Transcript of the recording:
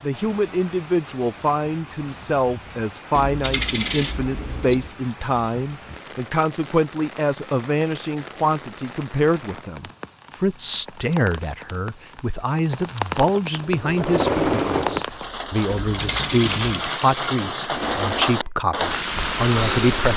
The human individual finds himself as finite in infinite space and time, and consequently as a vanishing quantity compared with them. Fritz stared at her with eyes that bulged behind his spectacles. The odors of stewed meat, hot grease, and cheap copper hung like a depressing